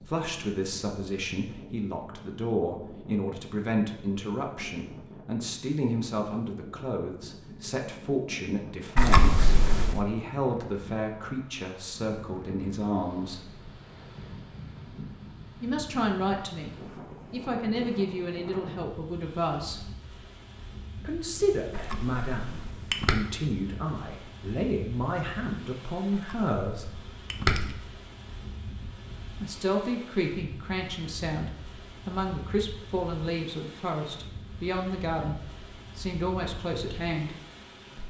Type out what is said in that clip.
Flushed with this supposition, he locked the door, in order to prevent interruption, and stealing himself under the clothes, set Fortune at defiance, while he held the fair creature circled in his arms. You must try and write to me, if I can ever give you any little help or good advice. Consider, madame, continued I, laying my hand upon hers. A stealthy, creeping, cranching sound among the crisp fallen leaves of the forest beyond the garden seemed almost close at hand.